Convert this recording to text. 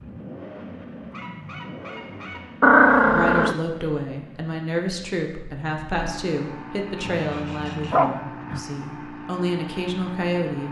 Riders loped away, and my nervous troop, at 2:30, hit the trail in lively form. See, only an occasional coyote